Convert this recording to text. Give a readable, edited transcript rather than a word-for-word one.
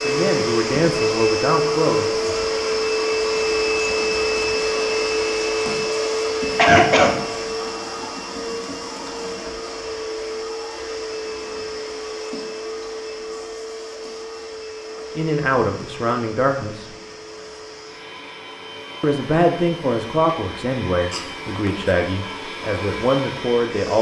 Men who were dancing were without clothes. In and out of the surrounding darkness. It was a bad thing for his clockworks anyway, agreed Shaggy, as with one accord they all